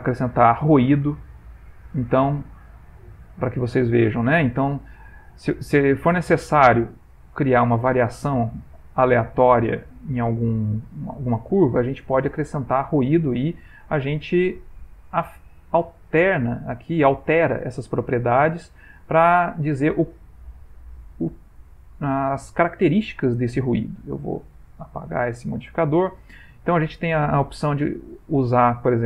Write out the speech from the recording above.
acrescentar ruído. Então, para que vocês vejam, né? Então, se for necessário criar uma variação aleatória em alguma curva, a gente pode acrescentar ruído e a gente altera essas propriedades para dizer as características desse ruído. Eu vou apagar esse modificador. Então a gente tem a opção de usar, por exemplo,